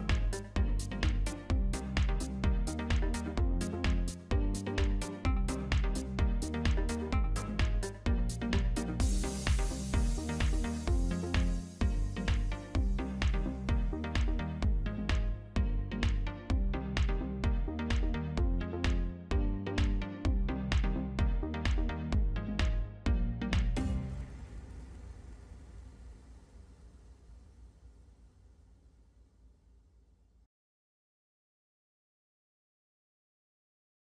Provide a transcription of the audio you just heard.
(no speech)